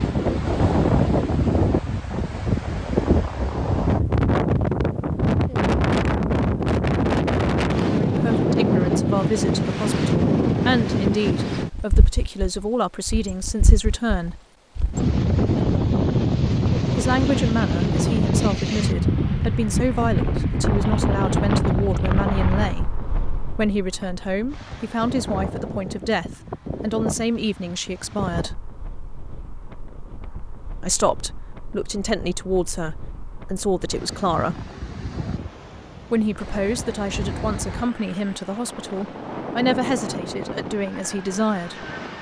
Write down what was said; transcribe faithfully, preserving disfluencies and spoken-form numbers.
Perfect ignorance of our visit to the hospital, and, indeed, of the particulars of all our proceedings since his return. His language and manner, as he himself admitted, had been so violent that he was not allowed to enter the ward where Mannion lay. When he returned home, he found his wife at the point of death, and on the same evening she expired. I stopped, looked intently towards her, and saw that it was Clara. When he proposed that I should at once accompany him to the hospital, I never hesitated at doing as he desired.